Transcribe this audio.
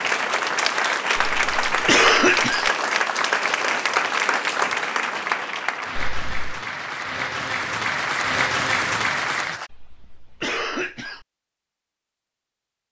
(no speech)